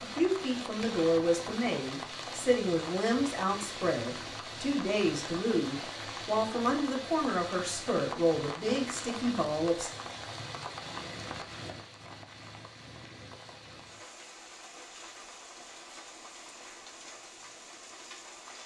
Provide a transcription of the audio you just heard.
A few feet from the door was the maid, sitting with limbs outspread, too dazed to move, while from under the corner of her skirt rolled a big sticky ball of